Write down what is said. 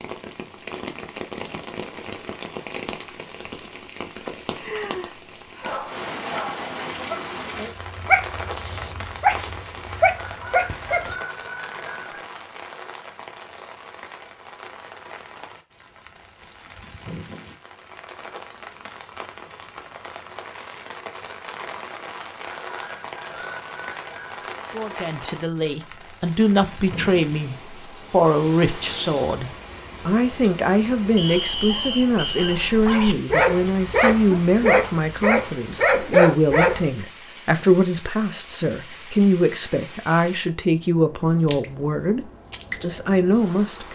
Go again to the lake, and do not betray me for a rich sword. I think I have been explicit enough in assuring you that when I see you merit my confidence, you will obtain it. After what is past, sir, can you expect I should take you upon your word? Justice, I know, must